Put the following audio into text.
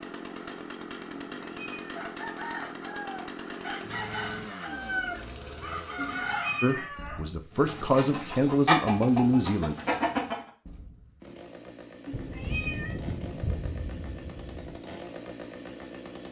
Was the first cause of cannibalism among the New Zealand.